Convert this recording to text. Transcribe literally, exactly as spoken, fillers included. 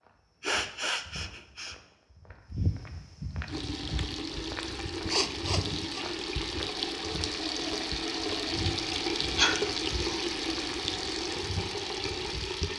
(no speech)